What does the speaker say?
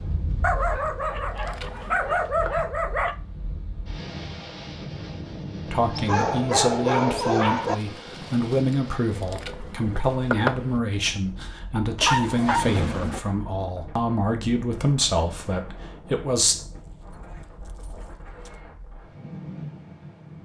Talking easily and fluently and winning approval, compelling admiration, and achieving favor from all. Tom argued with himself that it was